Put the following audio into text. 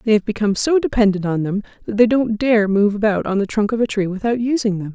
They have become so dependent on them that they don't dare move about on the trunk of a tree without using them.